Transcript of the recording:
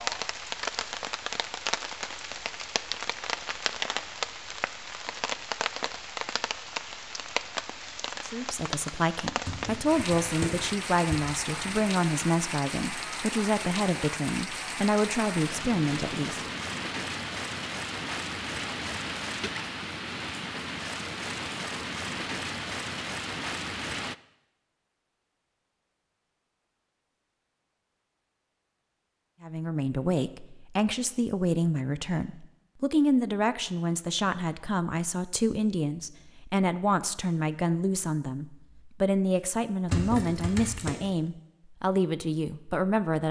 Troops at the supply camp had told Wilson, the chief wagon master, to bring on his mess wagon, which was at the head of the train, and I would try the experiment at least. Having remained awake, anxiously awaiting my return. Looking in the direction whence the shot had come, I saw 2 Indians, and at once turned my gun loose on them. But in the excitement of the moment, I missed my aim. I'll leave it to you, but remember that